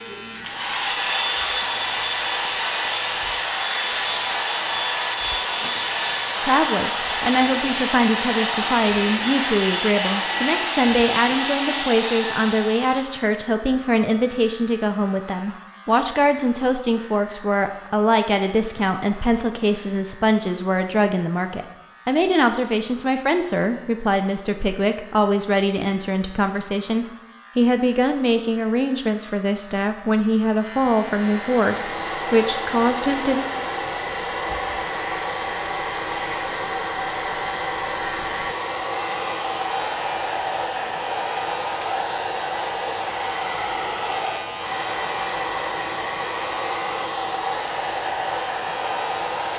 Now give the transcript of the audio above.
Travelers, and I hope we shall find each other's society mutually agreeable. The next Sunday, Adam joined the Poysers on their way out of church, hoping for an invitation to go home with them. Wash guards and toasting forks were alike at a discount, and pencil cases and sponges were a drug in the market. "I made an observation to my friend, sir," replied Mr. Pickwick, always ready to enter into conversation. He had begun making arrangements for this step when he had a fall from his horse, which caused him to